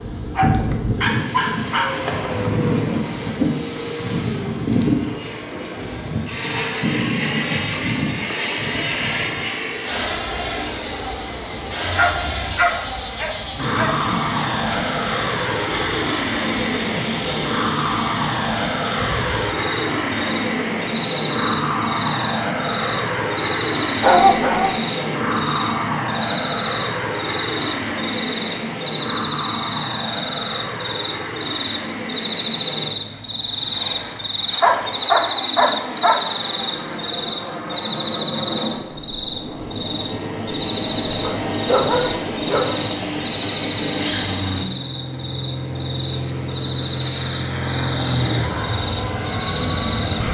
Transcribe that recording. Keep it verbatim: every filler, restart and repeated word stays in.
(no speech)